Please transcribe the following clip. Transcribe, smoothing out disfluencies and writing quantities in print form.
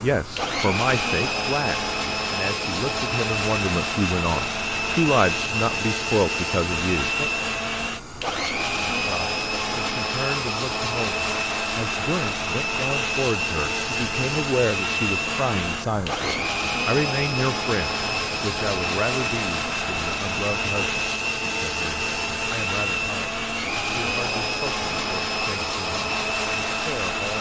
Yes, for my sake, glad." And as she looked at him in wonderment, he went on, "2 lives should not be spoilt because of you." But she turned and looked him over. As Gurnt bent down towards her, he became aware that she was crying silently. "I remain your friend, which I would rather be than your unloved husband," he said gravely. "I am rather tired." She had hardly spoken before the train came up, with Claire all